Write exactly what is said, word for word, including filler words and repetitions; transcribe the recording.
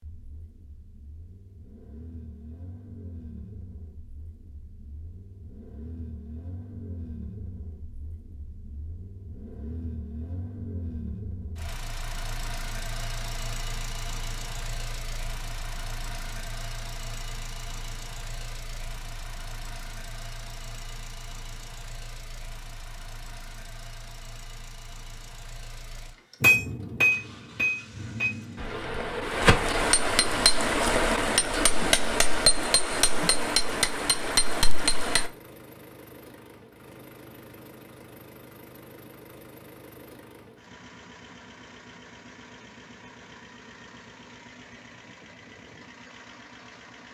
(no speech)